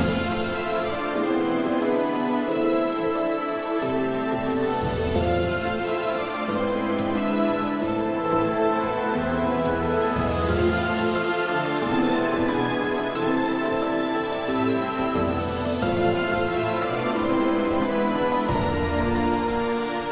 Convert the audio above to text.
(no speech)